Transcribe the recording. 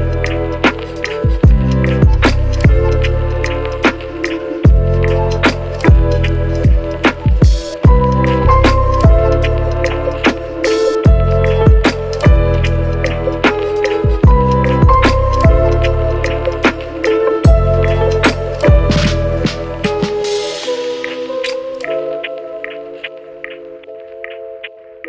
(no speech)